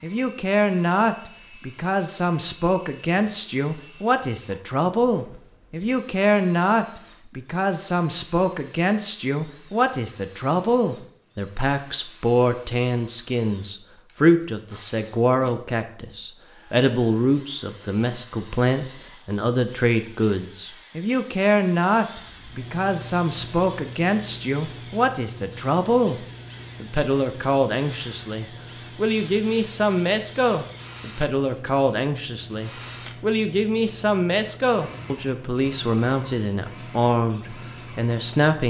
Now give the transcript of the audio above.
If you care not, because some spoke against you, what is the trouble? If you care not, because some spoke against you, what is the trouble? Their packs bore tanned skins, fruit of the saguaro cactus, edible roots of the mescal plant, and other trade goods. If you care not, because some spoke against you, what is the trouble? The peddler called anxiously, "Will you give me some mescal?" The peddler called anxiously, "Will you give me some mescal?" Soldier police were mounted and armed, and their snapping